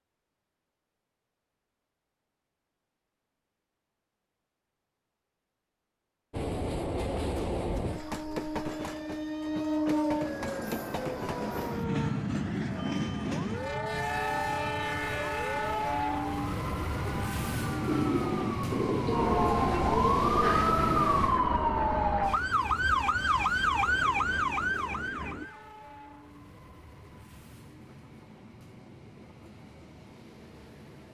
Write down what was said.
(no speech)